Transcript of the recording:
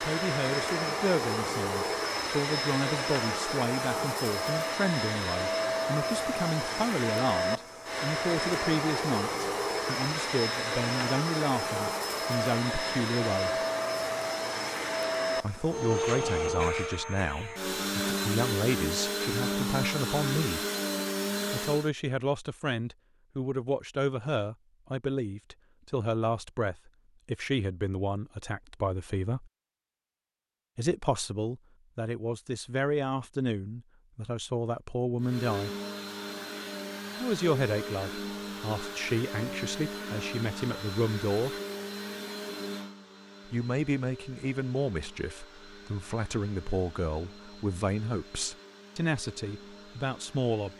Toby heard a sort of gurgling sound, saw the driver's body sway back and forth in a trembling way, and was just becoming thoroughly alarmed in the thought of the previous night, and understood that Ben was only laughing in his own peculiar way. "I thought your great anxiety just now was that the young ladies should have compassion upon me." I told her she had lost a friend who would have watched over her, I believed, till her last breath, if she had been the one attacked by the fever. Is it possible that it was this very afternoon that I saw that poor woman die? "How is your headache, love?" asked she anxiously as she met him at the room door. "You may be making even more mischief than flattering the poor girl with vain hopes." Tenacity about small objects